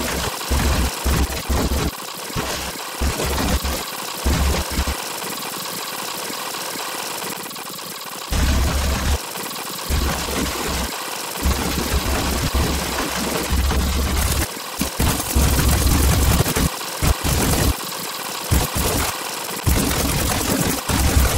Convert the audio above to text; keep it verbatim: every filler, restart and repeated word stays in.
(no speech)